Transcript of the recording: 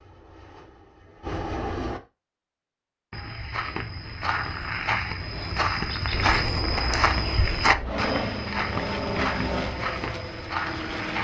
(no speech)